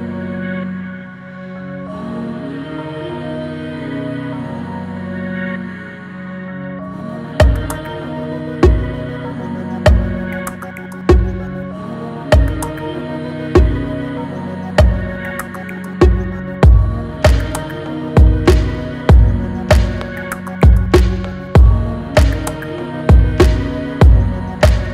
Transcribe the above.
(no speech)